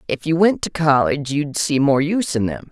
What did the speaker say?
If you went to college, you'd see more use in them.